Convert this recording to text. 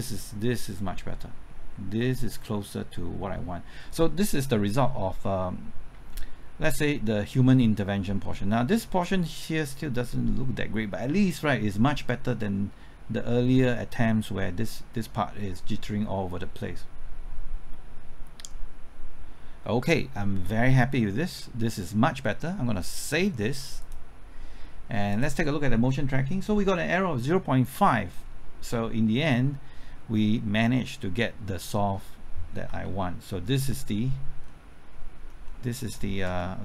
this is much better. This is closer to what I want. So this is the result of let's say the human intervention portion. Now this portion here still doesn't look that great, but at least, right, is much better than the earlier attempts where this part is jittering all over the place. Okay, I'm very happy with this. This is much better. I'm gonna save this, and let's take a look at the motion tracking. So we got an error of 0.5. So in the end, we managed to get the solve that I want. So this is the